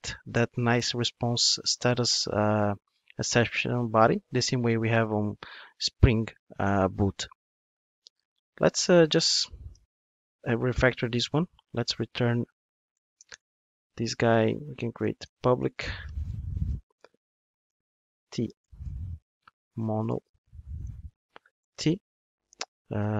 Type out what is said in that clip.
that nice response status exception body, the same way we have on Spring Boot. Let's just refactor this one. Let's return this guy. We can create public t mono t